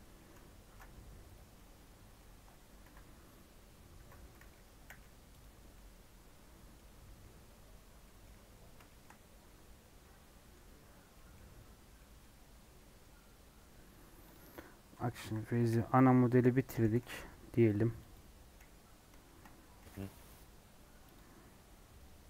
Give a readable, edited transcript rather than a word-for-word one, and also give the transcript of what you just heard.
Bak şimdi Feyzi, ana modeli bitirdik diyelim.